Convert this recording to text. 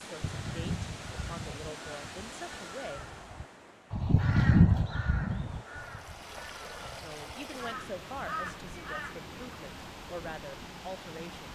Towards the gate upon the little girl in such a way. So even went so far as to suggest improvement, or rather, alteration